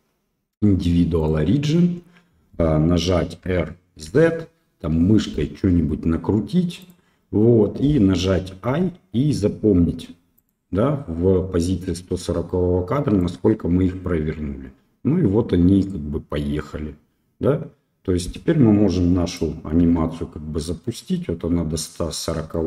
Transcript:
Individual Origin, нажать RZ, там мышкой что-нибудь накрутить, вот, и нажать I и запомнить, да, в позиции 140 кадра, насколько мы их провернули. Ну и вот они как бы поехали, да. То есть теперь мы можем нашу анимацию как бы запустить. Вот она до 140